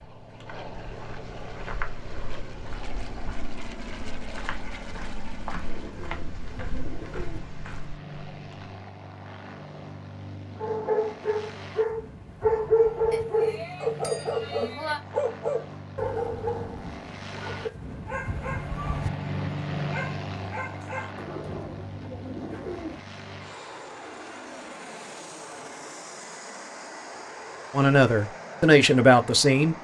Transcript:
On another information about the scene.